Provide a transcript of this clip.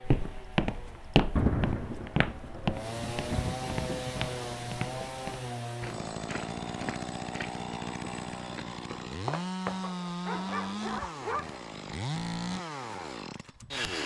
(no speech)